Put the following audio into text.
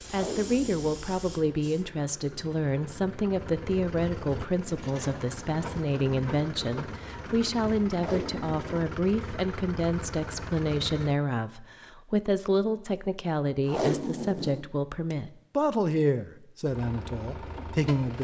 As the reader will probably be interested to learn something of the theoretical principles of this fascinating invention, we shall endeavor to offer a brief and condensed explanation thereof, with as little technicality as the subject will permit. "Bottle here," said Anatole, taking a